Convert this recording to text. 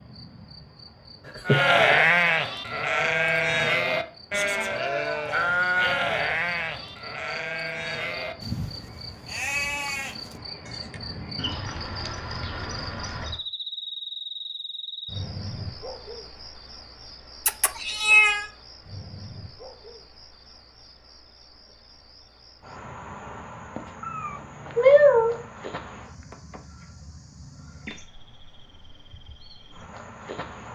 (no speech)